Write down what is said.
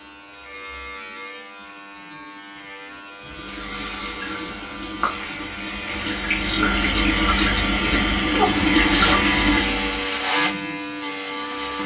(no speech)